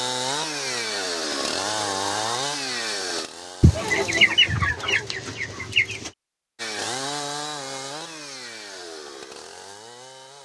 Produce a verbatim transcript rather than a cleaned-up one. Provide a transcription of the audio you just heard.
(no speech)